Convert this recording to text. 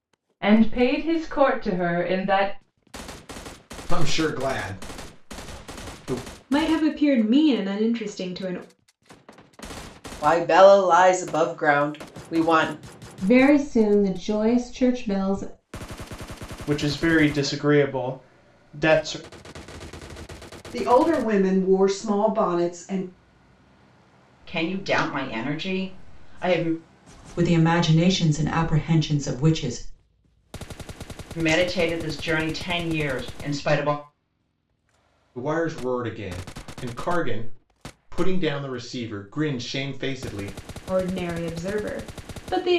and paid his court to her in that... I'm sure glad. Might have appeared mean and uninteresting to an... Why Bella lies above ground. We won. Very soon the joyous church bells... Which is very disagreeable. That's... The older women wore small bonnets and... Can you doubt my energy? I have... With the imaginations and apprehensions of witches. Meditated this journey 10 years, in spite of all... The wires roared again, and Cargan, putting down the receiver, grinned shamefacedly. Ordinary observer. But the